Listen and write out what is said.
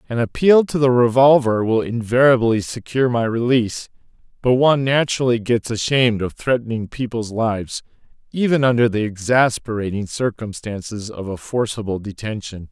An appeal to the revolver will invariably secure my release, but one naturally gets ashamed of threatening people's lives, even under the exasperating circumstances of a forcible detention.